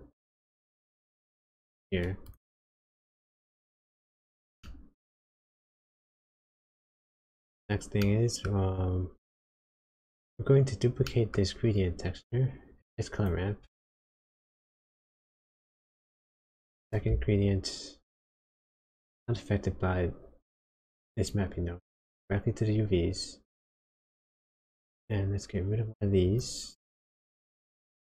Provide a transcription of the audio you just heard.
here. Next thing is we're going to duplicate this gradient texture, this color ramp. Second gradient not affected by this mapping node, directly to the UVs. And let's get rid of one of these.